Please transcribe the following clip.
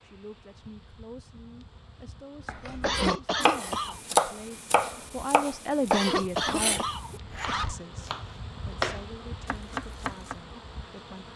She looked at me closely, as though a stranger was place, for I was elegantly attired. But Sally returned to the plaza with my